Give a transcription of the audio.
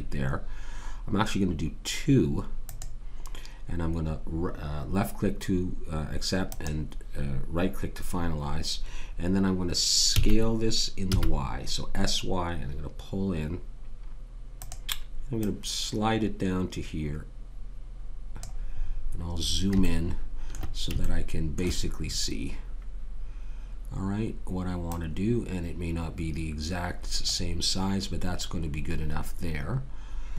there. I'm actually going to do 2, and I'm going to left click to accept and right click to finalize, and then I'm going to scale this in the Y, so SY, and I'm going to pull in. I'm going to slide it down to here, and I'll zoom in so that I can basically see, all right, what I want to do, and it may not be the exact same size, but that's going to be good enough there.